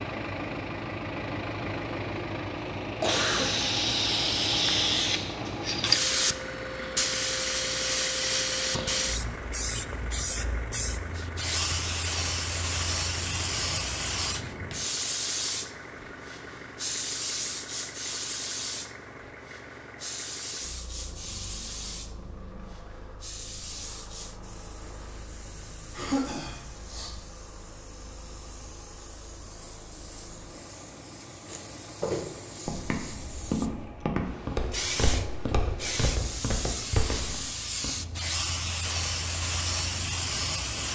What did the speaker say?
(no speech)